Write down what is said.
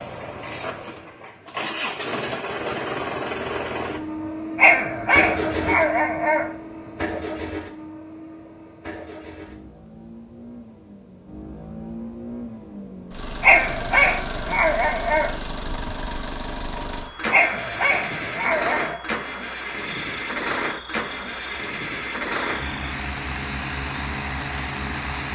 (no speech)